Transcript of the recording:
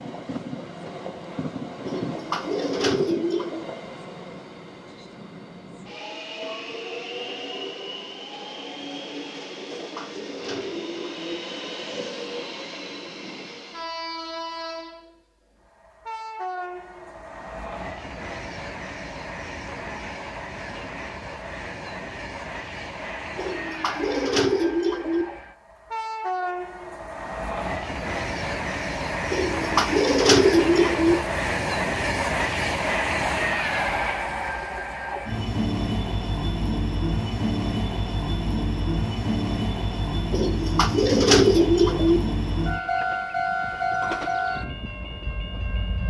(no speech)